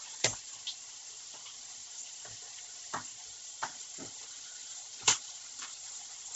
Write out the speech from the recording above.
(no speech)